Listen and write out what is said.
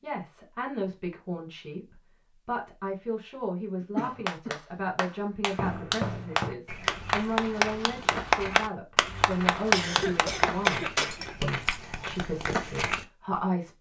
"Yes, and those big horned sheep. But I feel sure he was laughing at us about their jumping about the precipices and running along ledges full gallop when there only were 2 or 3 to 1," she persisted, her eyes